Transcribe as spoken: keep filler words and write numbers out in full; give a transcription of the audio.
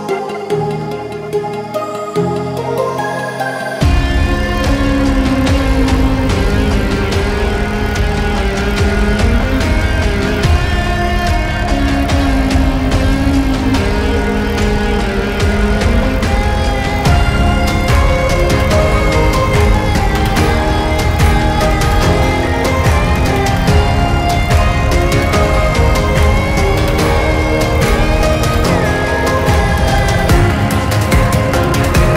(no speech)